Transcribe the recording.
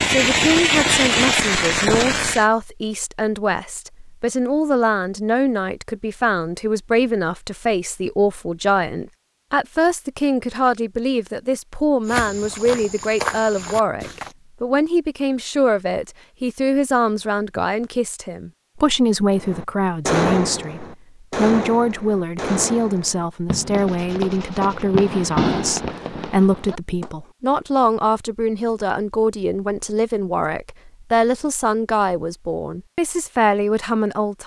So the king had sent messengers north, south, east, and west, but in all the land no knight could be found who was brave enough to face the awful giant. At first the king could hardly believe that this poor man was really the great Earl of Warwick, but when he became sure of it, he threw his arms round Guy and kissed him. Pushing his way through the crowds in Main Street, young George Willard concealed himself in the stairway leading to Dr. Reevy's office and looked at the people. Not long after Brunhilde and Gordian went to live in Warwick, their little son Guy was born. Mrs. Fairley would hum an old